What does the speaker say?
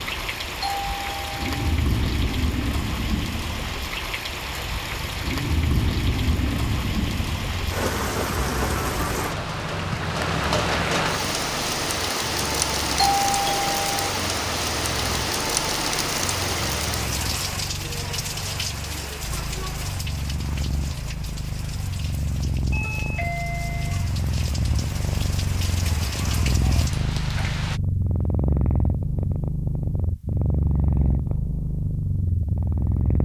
(no speech)